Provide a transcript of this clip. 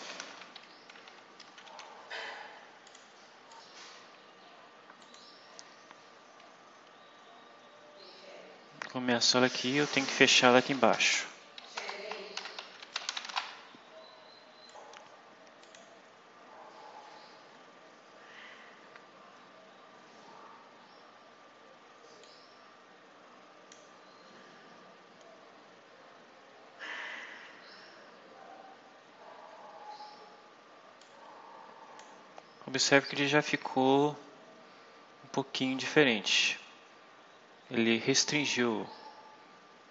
Com minha sola aqui, eu tenho que fechar ela aqui embaixo. Observe que ele já ficou um pouquinho diferente. Ele restringiu